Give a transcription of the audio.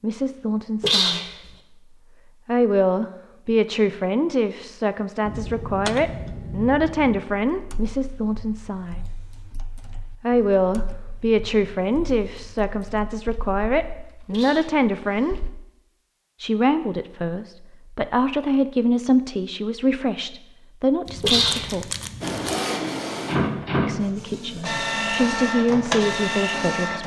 Mrs. Thornton sighed. "I will be a true friend if circumstances require it, not a tender friend." Mrs. Thornton sighed. "I will be a true friend if circumstances require it, not a tender friend." She rambled at first, but after they had given her some tea she was refreshed, though not disposed to talk. Fixing in the kitchen, she was to hear and see as little of Frederick's